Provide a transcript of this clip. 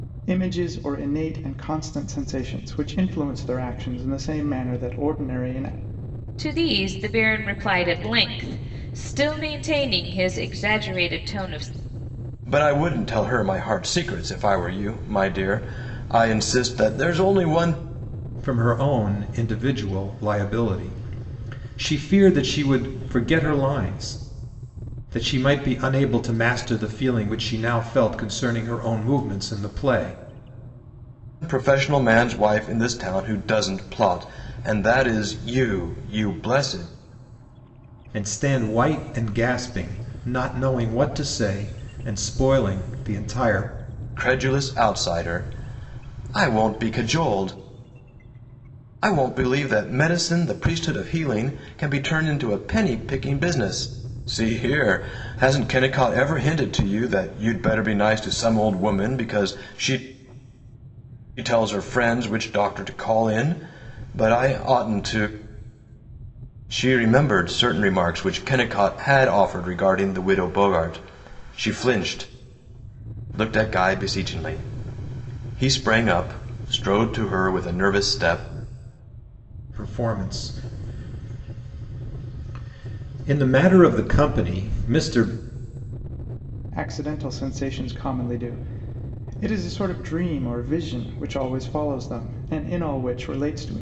Images are innate and constant sensations, which influence their actions in the same manner that ordinary To these the Baron replied at length, still maintaining his exaggerated tone of... But I wouldn't tell her my heart secrets if I were you, my dear. I insist that there's only one... From her own individual liability. She feared that she would forget her lines, that she might be unable to master the feeling which she now felt concerning her own movements in the play. Professional man's wife in this town who doesn't plot, and that is you blessed. And stand white and gasping, not knowing what to say, and spoiling the entire credulous outsider. I won't be cajoled. I won't believe that medicine, the priesthood of healing, can be turned into a penny-picking business. See here, hasn't Kennicott ever hinted to you that you'd better be nice to some old woman because she tells her friends which doctor to call in? But I oughtn't to... She remembered certain remarks which Kennicott had offered regarding the widow Bogart. She flinched, looked at Guy beseechingly. He sprang up, strode to her with a nervous step. Performance. In the matter of the company, Mr. Accidental sensations commonly do. It is a sort of dream or vision which always follows them, and in all which relates to